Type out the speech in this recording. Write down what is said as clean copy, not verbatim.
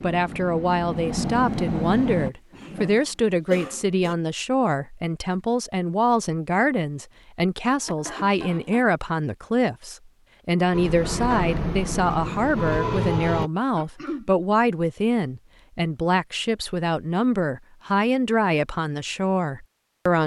But after a while they stopped and wondered, for there stood a great city on the shore, and temples and walls and gardens, and castles high in air upon the cliffs. And on either side they saw a harbor with a narrow mouth, but wide within, and black ships without number, high and dry upon the shore.